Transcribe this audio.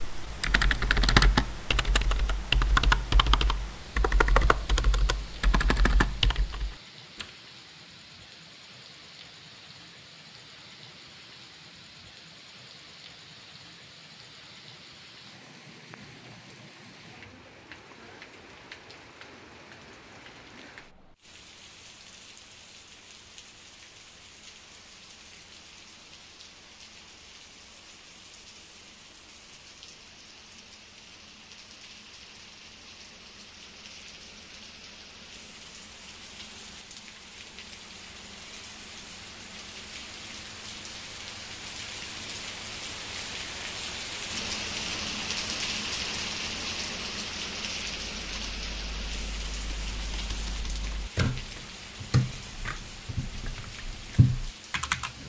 (no speech)